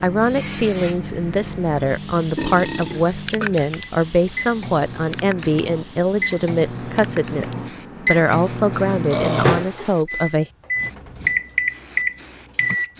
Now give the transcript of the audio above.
Ironic feelings in this matter on the part of Western men are based somewhat on envy and illegitimate cussedness, but are also grounded in the honest hope of a